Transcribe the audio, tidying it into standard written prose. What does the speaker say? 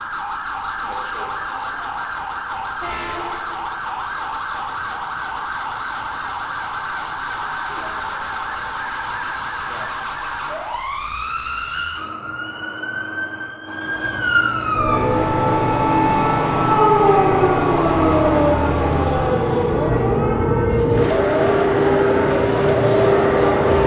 (no speech)